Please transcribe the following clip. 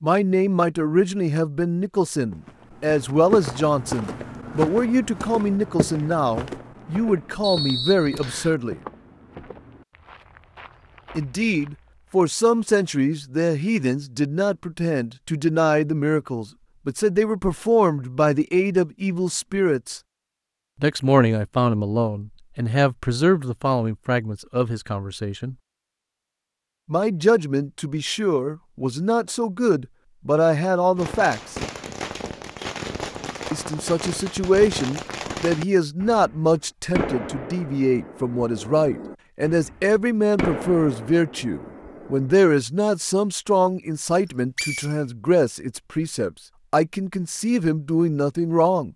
My name might originally have been Nicholson, as well as Johnson, but were you to call me Nicholson now, you would call me very absurdly. Indeed, for some centuries the heathens did not pretend to deny the miracles, but said they were performed by the aid of evil spirits. Next morning I found him alone, and have preserved the following fragments of his conversation. My judgment, to be sure, was not so good, but I had all the facts. It's in such a situation that he is not much tempted to deviate from what is right, and as every man prefers virtue, when there is not some strong incitement to transgress its precepts, I can conceive him doing nothing wrong.